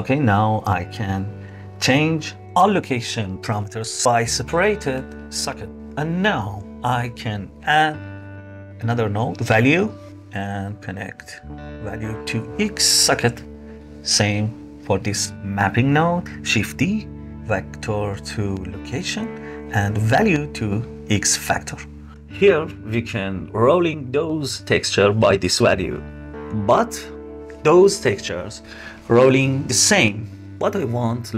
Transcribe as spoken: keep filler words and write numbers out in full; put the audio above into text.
Okay, now I can change all location parameters by separated socket. And now I can add another node value and connect value to X socket. Same for this mapping node, Shift D, vector to location and value to X factor. Here we can rolling those texture by this value, but those textures rolling the same. What I want